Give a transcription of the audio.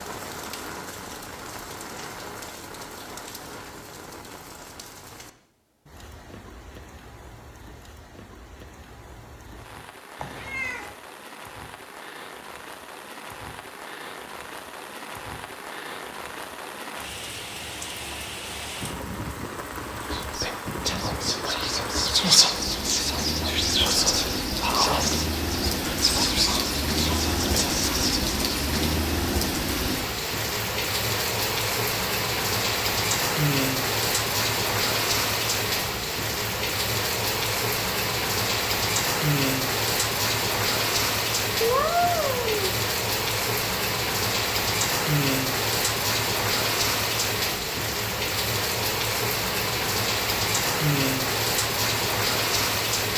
(no speech)